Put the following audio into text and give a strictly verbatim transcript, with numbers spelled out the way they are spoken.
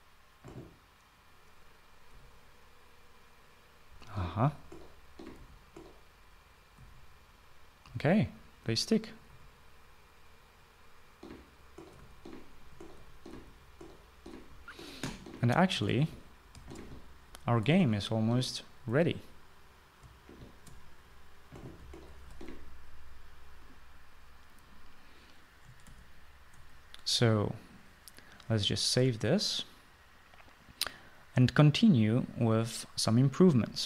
Aha. Okay, Basic. And actually, our game is almost ready. So let's just save this and continue with some improvements.